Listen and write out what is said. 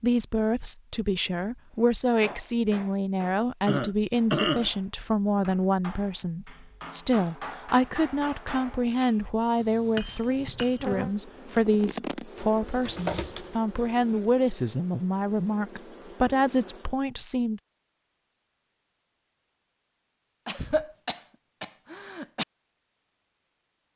These berths, to be sure, were so exceedingly narrow as to be insufficient for more than one person. Still, I could not comprehend why there were 3 state rooms for these 4 persons. Comprehend the witticism of my remark, but as its point seemed